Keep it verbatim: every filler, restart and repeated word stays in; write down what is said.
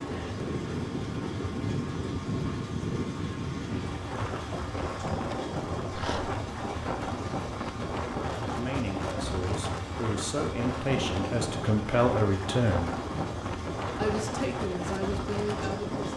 Who was so impatient as to compel a return. I was taken as I was being out of